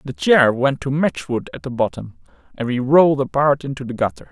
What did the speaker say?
The chair went to matchwood at the bottom, and we rolled apart into the gutter.